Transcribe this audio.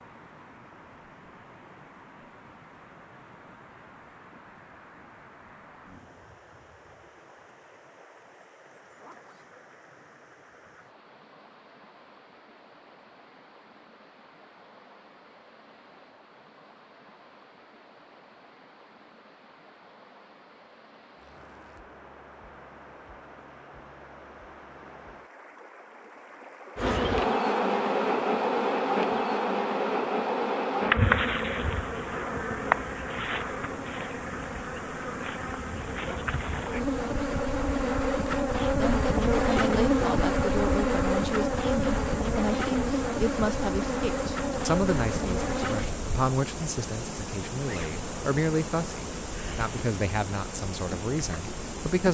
Then kept her in the limbo, left the door open when she was paying, and I think it must have escaped. Some of the niceties of expression upon which insistence is occasionally laid are merely fussy, not because they have not some sort of reason, but because